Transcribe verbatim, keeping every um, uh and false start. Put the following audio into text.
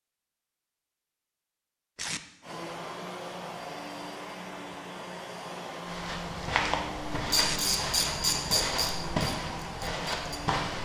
(no speech)